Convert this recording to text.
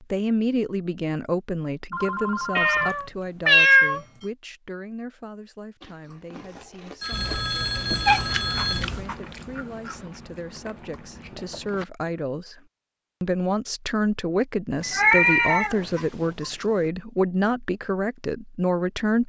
They immediately began openly to give themselves up to idolatry, which during their father's lifetime they had seen somewhat neglected, and they granted free license to their subjects to serve idols. Been once turned to wickedness, though the authors of it were destroyed, would not be corrected, nor return